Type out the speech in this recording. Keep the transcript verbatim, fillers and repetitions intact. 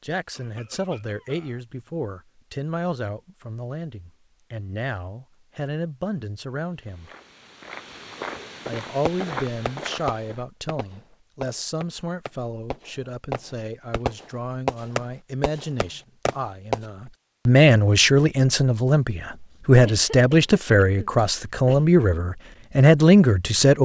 Jackson had settled there eight years before, ten miles out from the landing, and now had an abundance around him. I have always been shy about telling, lest some smart fellow should up and say I was drawing on my imagination. I am not. The man was Shirley Ensign of Olympia, who had established a ferry across the Columbia River and had lingered to set